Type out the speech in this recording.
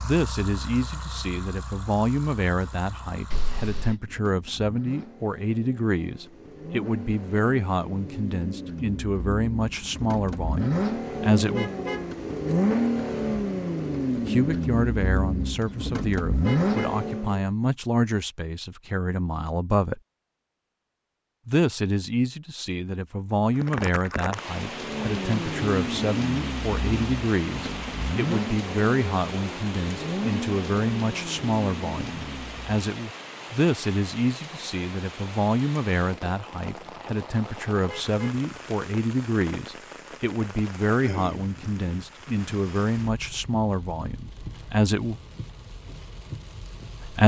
this, it is easy to see that if a volume of air at that height had a temperature of 70 or 80 degrees, it would be very hot when condensed into a very much smaller volume, as it cubic yard of air on the surface of the Earth would occupy a much larger space if carried a mile above it. This, it is easy to see that if a volume of air at that height had a temperature of 70 or 80 degrees, it would be very hot when condensed into a very much smaller volume, as it This, it is easy to see that if a volume of air at that height had a temperature of 70 or 80 degrees, it would be very hot when condensed into a very much smaller volume, as it